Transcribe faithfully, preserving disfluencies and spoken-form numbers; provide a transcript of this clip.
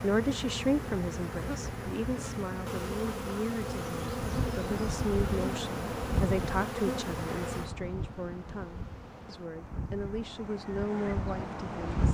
Nor did she shrink from his embrace, but even smiled and leaned nearer to him with a little smooth motion as they talked to each other in some strange foreign tongue, his word, and Alicia was no more wife to him